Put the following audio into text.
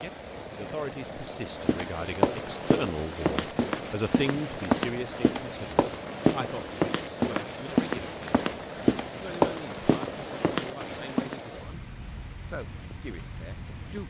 Yet, the authorities persist in regarding an external war as a thing to be seriously considered. I thought this was irregular. So, dearest Claire, do